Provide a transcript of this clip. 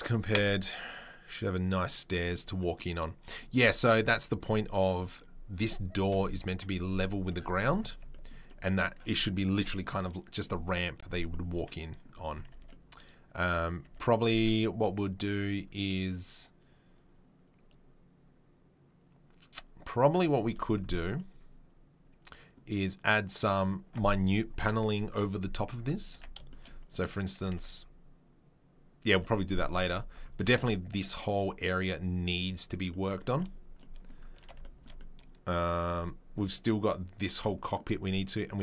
compared. Should have a nice stairs to walk in on. Yeah, so that's the point of this door is meant to be level with the ground, and that it should be literally kind of just a ramp that you would walk in on. Probably what we'll do is, probably what we could do is add some minute paneling over the top of this. So for instance, yeah, we'll probably do that later, but definitely this whole area needs to be worked on. We've still got this whole cockpit we need to, and